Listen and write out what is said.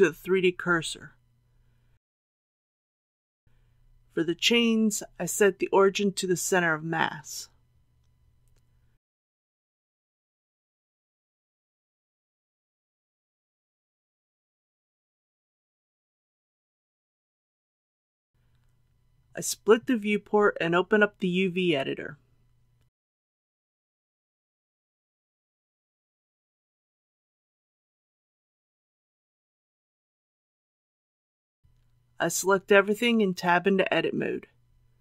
the 3D cursor. For the chains, I set the origin to the center of mass. I split the viewport and open up the UV editor. I select everything and tab into edit mode.